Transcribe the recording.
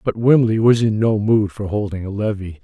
But Wimley was in no mood for holding a levee.